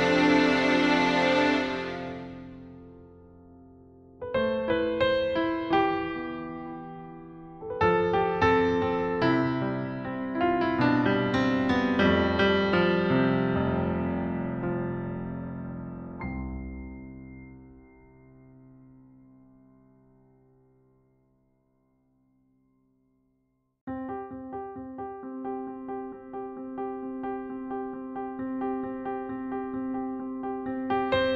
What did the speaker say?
(no speech)